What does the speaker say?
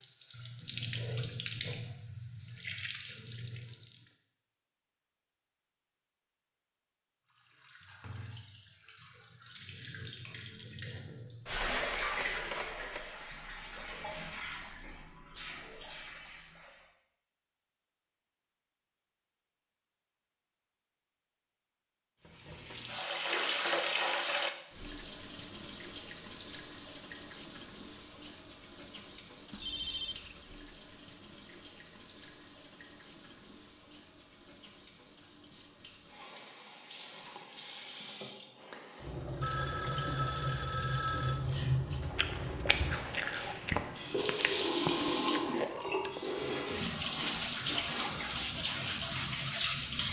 (no speech)